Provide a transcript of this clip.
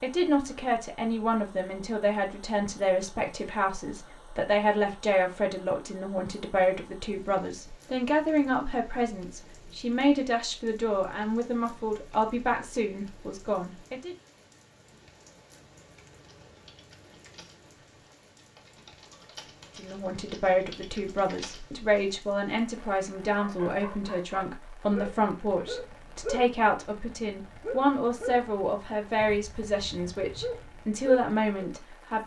It did not occur to any one of them until they had returned to their respective houses that they had left J. Elfreda locked in the haunted abode of the two brothers. Then gathering up her presents, she made a dash for the door and with a muffled "I'll be back soon" was gone. In the haunted abode of the two brothers, to rage while an enterprising damsel opened her trunk on the front porch to take out or put in one or several of her various possessions which, until that moment, had